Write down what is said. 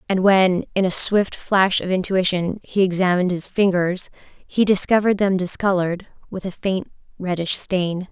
And when, in a swift flash of intuition, he examined his fingers, he discovered them discolored, with a faint reddish stain.